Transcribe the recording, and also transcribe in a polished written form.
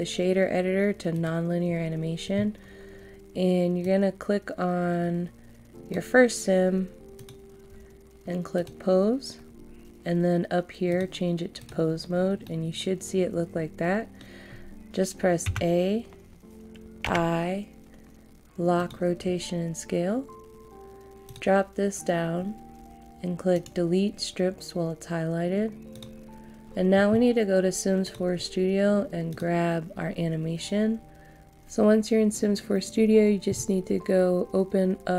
the shader editor to nonlinear animation, and you're gonna click on your first sim and click pose, and then up here change it to pose mode, and you should see it look like that. Just press A, I, lock rotation and scale, drop this down and click delete strips while it's highlighted. And now we need to go to Sims 4 Studio and grab our animation. So once you're in Sims 4 Studio, you just need to go open up